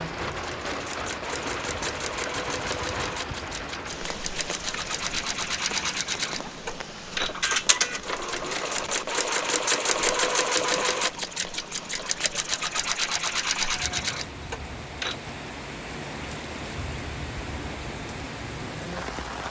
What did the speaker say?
(no speech)